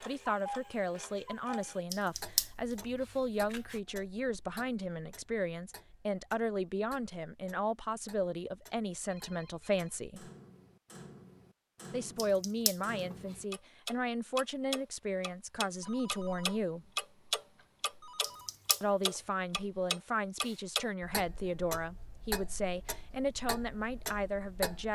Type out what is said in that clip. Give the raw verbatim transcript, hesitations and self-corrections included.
but he thought of her carelessly and honestly enough, as a beautiful young creature years behind him in experience, and utterly beyond him in all possibility of any sentimental fancy. They spoiled me in my infancy, and my unfortunate experience causes me to warn you. But all these fine people and fine speeches turn your head, Theodora, he would say, in a tone that might either have been jest